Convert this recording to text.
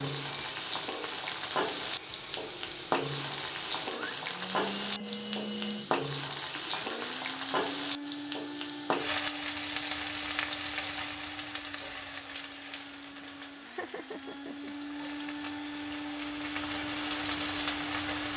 (no speech)